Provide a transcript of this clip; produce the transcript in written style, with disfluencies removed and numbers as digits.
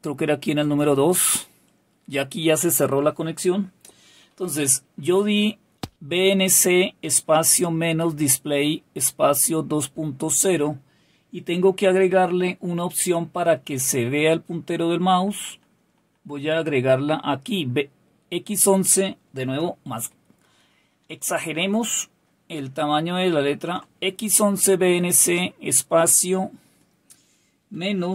creo que era aquí en el número 2. Y aquí ya se cerró la conexión. Entonces yo di BNC espacio menos display espacio 2.0 y tengo que agregarle una opción para que se vea el puntero del mouse. Voy a agregarla aquí, X11, de nuevo, más exageremos el tamaño de la letra, X11 BNC espacio menos